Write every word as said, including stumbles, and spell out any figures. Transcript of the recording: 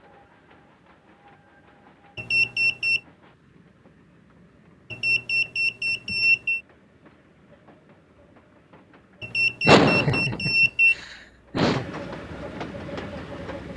(no speech)